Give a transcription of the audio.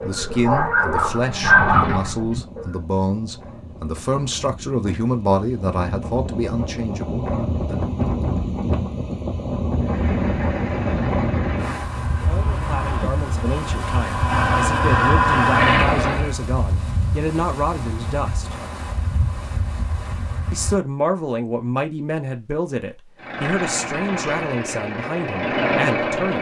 The skin and the flesh and the muscles and the bones and the firm structure of the human body that I had thought to be unchangeable. Armor-clad garments of an ancient kind, as if they had lived and died 1,000 years agone, yet had not rotted into dust. He stood marveling what mighty men had builded it. He heard a strange rattling sound behind him, and, turning,